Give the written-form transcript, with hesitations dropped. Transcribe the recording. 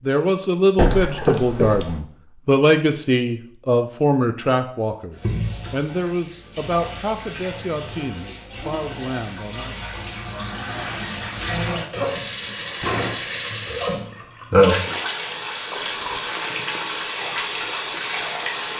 There was a little vegetable garden, the legacy of former track walkers, and there was about half a desiatin of plowed land on it.